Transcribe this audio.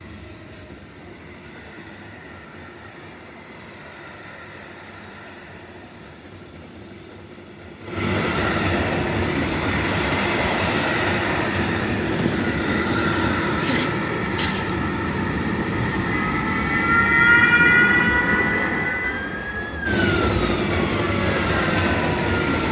(no speech)